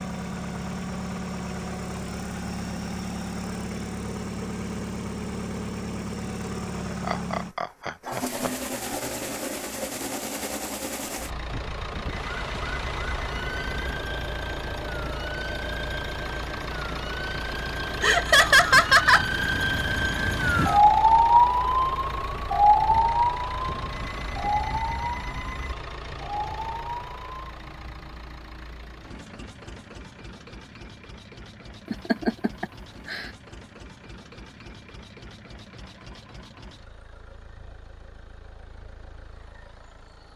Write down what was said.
(no speech)